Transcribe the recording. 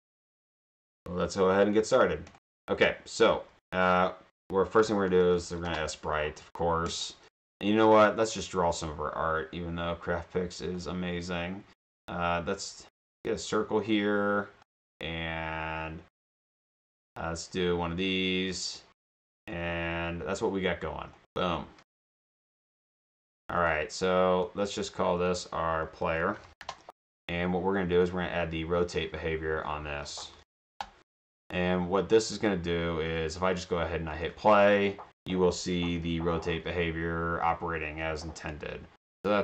let's go ahead and get started. Okay, so first thing we're going to do is we're going to add a sprite, of course. And you know what? Let's just draw some of our art, even though CraftPix is amazing. Let's get a circle here, and let's do one of these, and that's what we got going. Boom. Alright, so let's just call this our player. And what we're going to do is we're going to add the rotate behavior on this. And what this is going to do is if I just go ahead and I hit play, you will see the rotate behavior operating as intended. So